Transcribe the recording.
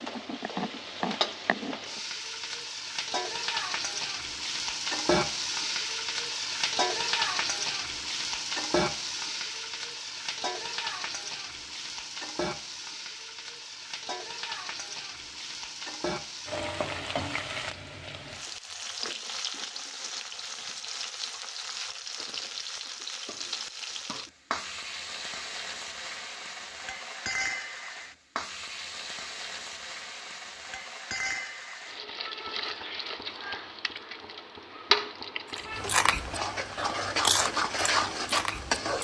(no speech)